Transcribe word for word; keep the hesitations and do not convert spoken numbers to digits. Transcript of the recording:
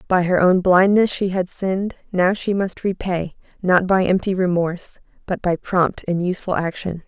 By her own blindness she had sinned, now she must repay, not by empty remorse, but by prompt and useful action.